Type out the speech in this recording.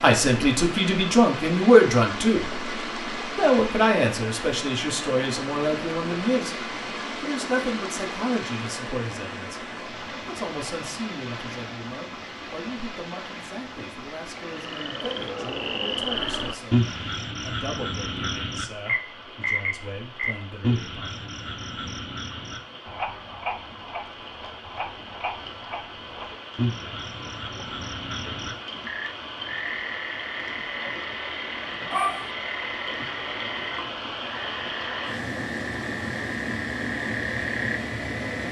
I simply took you to be drunk, and you were drunk, too. Well, what could I answer, especially as your story is a more likely one than his? There's nothing but psychology to support his evidence. That's almost unseemly, Representative Mark. Why do you hit the mark exactly for the rascalism and privilege of the notoriously so? A double good evening, sir, rejoins Wade, playing bitterly upon him.